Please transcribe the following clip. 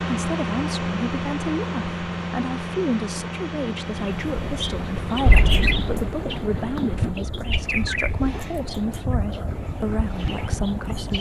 Instead of answering, he began to laugh, and I flew into such a rage that I drew a pistol and fired at him, but the bullet rebounded from his breast and struck my horse in the forehead, around like some costly